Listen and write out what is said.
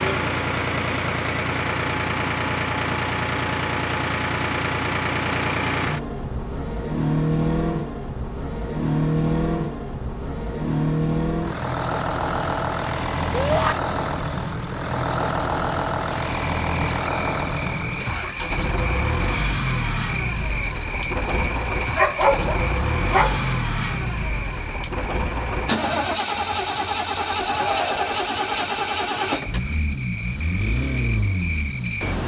(no speech)